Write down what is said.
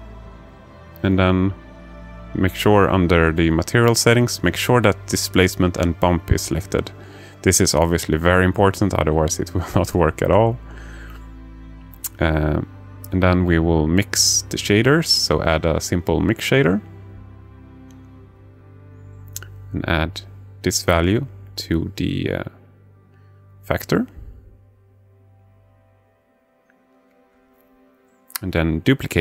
And then make sure under the material settings, make sure that displacement and bump is selected. This is obviously very important, otherwise it will not work at all. And then we will mix the shaders, so add a simple mix shader. And add this value to the factor. And then duplicate